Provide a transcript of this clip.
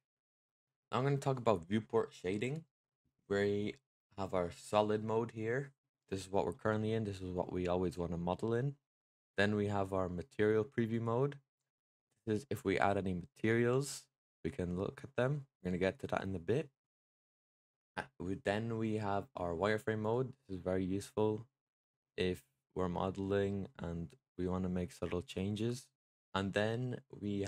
I'm going to talk about viewport shading. We have our solid mode here. This is what we're currently in. This is what we always want to model in. Then we have our material preview mode. This is if we add any materials, we can look at them. We're going to get to that in a bit. Then we have our wireframe mode. This is very useful if we're modeling and we want to make subtle changes. And then we